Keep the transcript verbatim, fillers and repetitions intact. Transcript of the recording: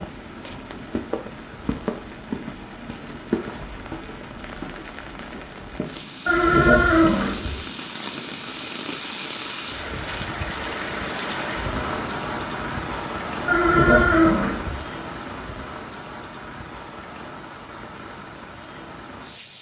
(no speech)